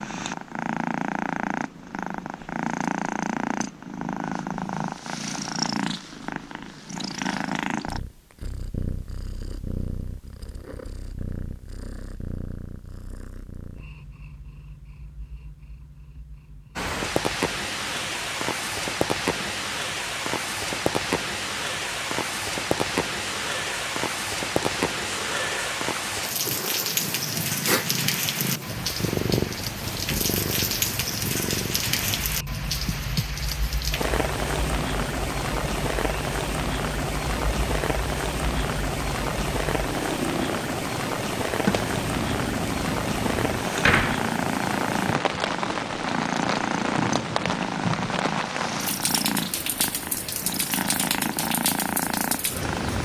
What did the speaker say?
(no speech)